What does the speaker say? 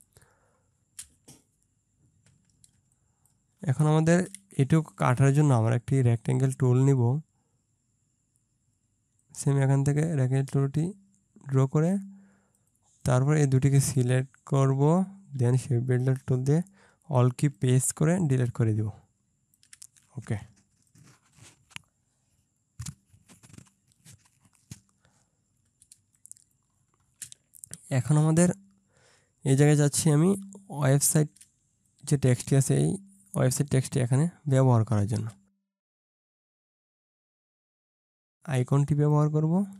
এখন আমাদের এটুকু কাটার জন্য আমরা একটি রেক্ট্যাঙ্গেল টুল নিব। সেম এখান থেকে রেক্ট্যাঙ্গেল টুলটি ড্র করে তারপর এই দুটিকে সিলেক্ট করব, দেন শেপ বিল্ডার টুল দিয়ে অল কি পেস্ট করে ডিলিট করে দিব। ওকে, এখন আমাদের এই জায়গায় যাচ্ছি আমি ওয়েবসাইট যে টেক্সটটি আছে এই ওয়েবসাইট টেক্সটটি এখানে ব্যবহার করার জন্য আইকনটি ব্যবহার করব।